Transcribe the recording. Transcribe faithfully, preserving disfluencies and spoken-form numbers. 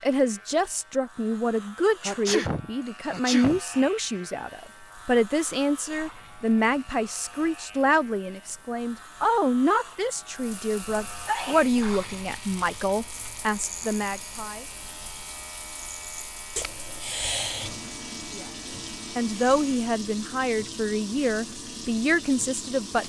It has just struck me what a good tree it would be to cut my new snowshoes out of. But at this answer, the magpie screeched loudly and exclaimed, "Oh, not this tree, dear brother." "What are you looking at, Michael?" asked the magpie. And though he had been hired for a year, the year consisted of but